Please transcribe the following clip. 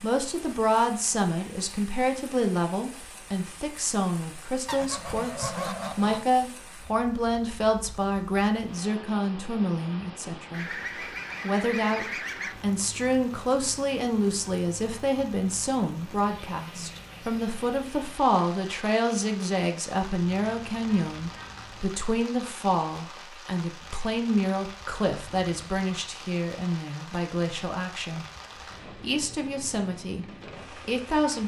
Most of the broad summit is comparatively level and thick sown with crystals, quartz, mica, hornblende, feldspar, granite, zircon, tourmaline, etc., weathered out and strewn closely and loosely as if they had been sown broadcast. From the foot of the fall, the trail zigzags up a narrow canyon between the fall and a plain mural cliff that is burnished here and there by glacial action. East of Yosemite, 8,000